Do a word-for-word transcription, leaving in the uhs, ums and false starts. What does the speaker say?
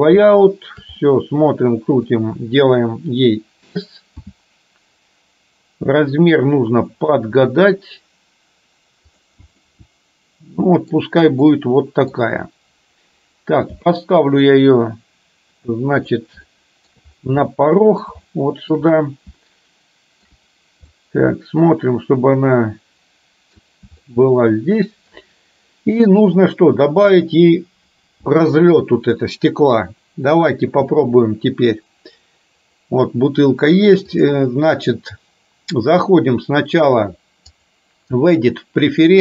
layout. Все, смотрим, крутим, делаем ей. Размер нужно подгадать. Ну, вот пускай будет вот такая. Так, поставлю я ее, значит, на порог. Вот сюда. Так, смотрим, чтобы она была здесь. И нужно что? Добавить ей разлет вот это стекла. Давайте попробуем теперь. Вот бутылка есть. Значит, заходим сначала в Edit, в преференции.